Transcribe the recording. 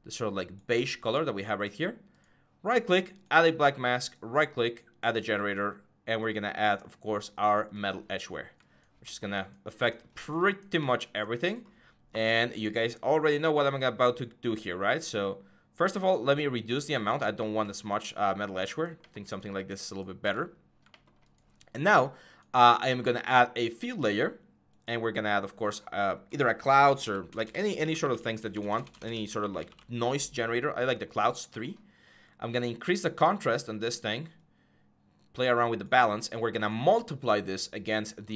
the sort of like beige color that we have right here. Right click, add a black mask, right click, add a generator, and we're gonna add, of course, our metal edgeware, which is gonna affect pretty much everything. And you guys already know what I'm about to do here, right? So first of all, let me reduce the amount. I don't want as much metal edgeware. I think something like this is a little bit better. And now I am gonna add a field layer, and we're gonna add, of course, either a clouds or like any sort of things that you want, any sort of like noise generator. I like the clouds 3. I'm gonna increase the contrast on this thing, play around with the balance, and we're gonna multiply this against the